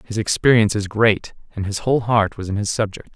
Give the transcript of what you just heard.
His experience is great, and his whole heart was in his subject.